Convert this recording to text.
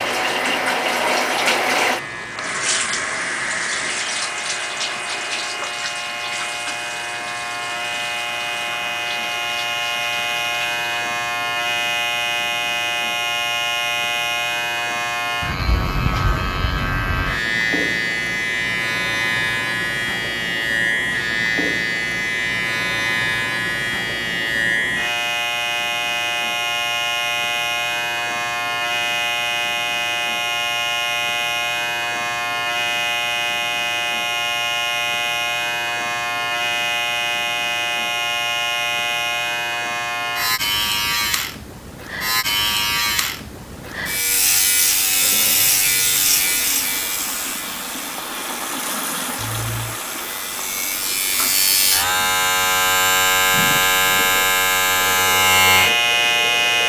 (no speech)